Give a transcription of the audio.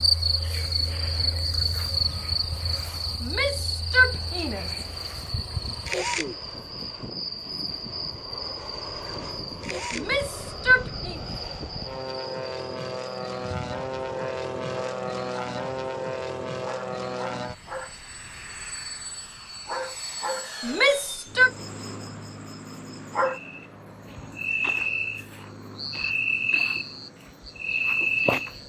Mr. Penis. Mr. Penis.